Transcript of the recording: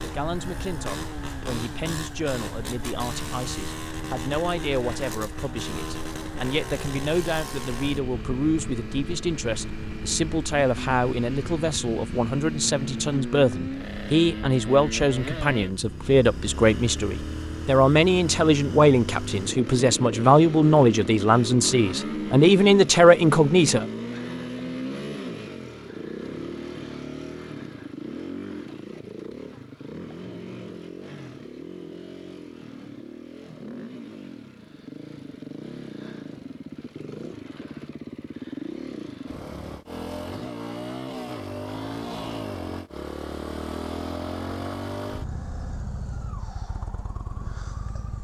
Gallant McClintock, when he penned his journal amid the Arctic ices, had no idea whatever of publishing it, and yet there can be no doubt that the reader will peruse with the deepest interest the simple tale of how, in a little vessel of 170 tons burthen, he and his well-chosen companions have cleared up this great mystery. There are many intelligent whaling captains who possess much valuable knowledge of these lands and seas, and even in the terra incognita,